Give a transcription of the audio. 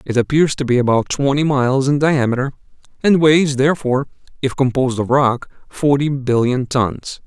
It appears to be about 20 miles in diameter and weighs, therefore, if composed of rock, 40 billion tons.